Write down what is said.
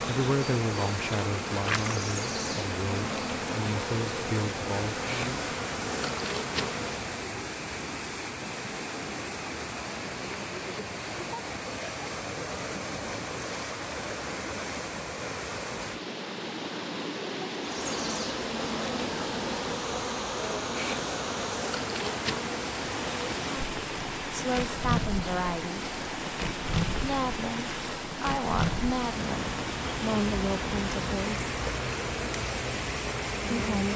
Everywhere there were long shadows lying on the hills, on the roads, and in the fields of olive trees. Slow satin varieties. "Madeline, I want Madeline," moaned the little plaintive voice. Sometimes